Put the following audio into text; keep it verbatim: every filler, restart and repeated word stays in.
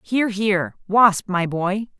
Here, here, Wasp, my boy.